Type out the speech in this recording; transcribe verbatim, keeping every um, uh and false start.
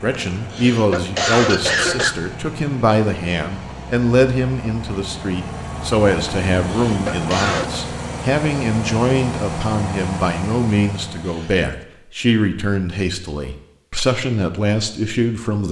Gretchen, Ivo's eldest sister, took him by the hand and led him into the street so as to have room in the house. Having enjoined upon him by no means to go back, she returned hastily. The procession at last issued from the